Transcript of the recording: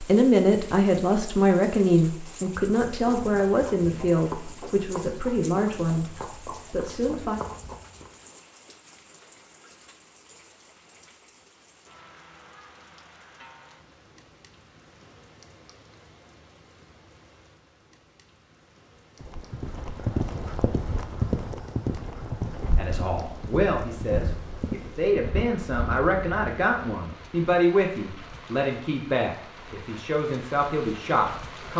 In a minute I had lost my reckoning and could not tell where I was in the field, which was a pretty large one, but soon found. At us all. Well, he says, if they'd have been some, I reckon I'd have got one. Anybody with you? Let him keep back. If he shows himself, he'll be shot.